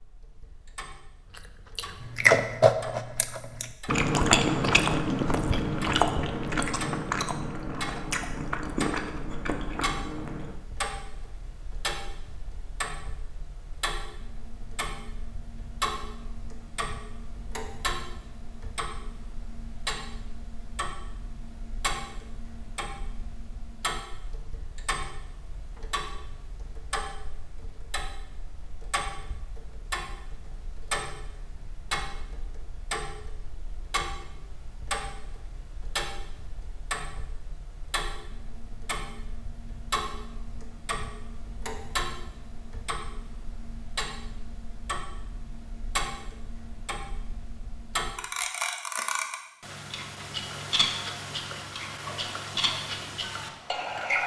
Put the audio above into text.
(no speech)